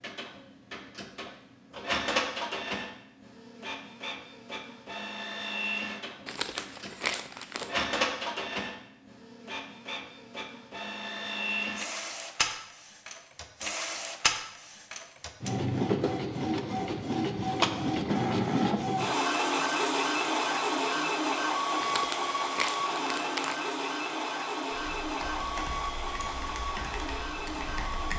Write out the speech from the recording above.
(no speech)